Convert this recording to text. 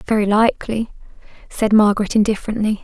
"Very likely," said Margaret indifferently.